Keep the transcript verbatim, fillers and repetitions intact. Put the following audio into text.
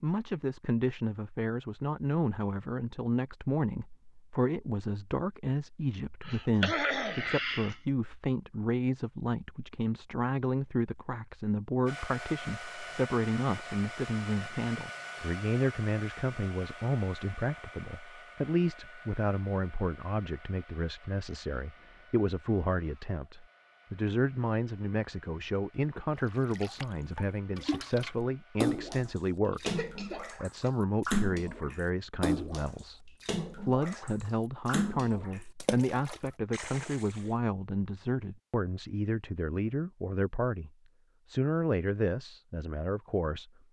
Much of this condition of affairs was not known, however, until next morning, for it was as dark as Egypt within, except for a few faint rays of light which came straggling through the cracks in the board partition separating us and the fitting-room candle. To regain their commander's company was almost impracticable, at least without a more important object to make the risk necessary. It was a foolhardy attempt. The deserted mines of New Mexico show incontrovertible signs of having been successfully and extensively worked at some remote period for various kinds of metals. Floods had held high carnival, and the aspect of the country was wild and deserted. Importance either to their leader or their party. Sooner or later this, as a matter of course,